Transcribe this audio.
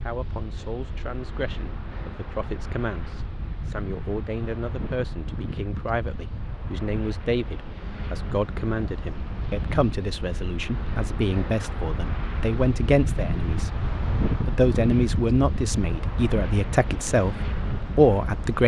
How upon Saul's transgression of the prophet's commands, Samuel ordained another person to be king privately, whose name was David, as God commanded him. They had come to this resolution as being best for them. They went against their enemies, but those enemies were not dismayed either at the attack itself or at the great